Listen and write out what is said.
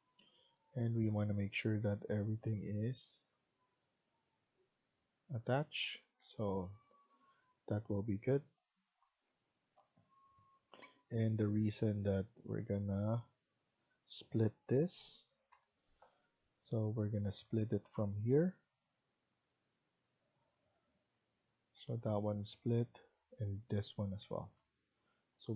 and we want to make sure that everything is attached, so that will be good. And the reason that we're gonna split this, so we're gonna split it from here, so that one split and this one as well.